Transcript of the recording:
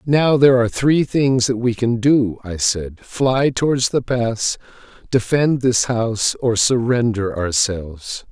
"Now there are 3 things that we can do," I said. "Fly towards the pass, defend this house, or surrender ourselves."